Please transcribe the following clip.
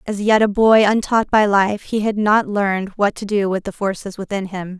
As yet a boy untaught by life, he had not learned what to do with the forces within him.